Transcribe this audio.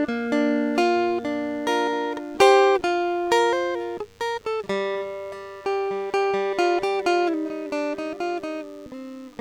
(no speech)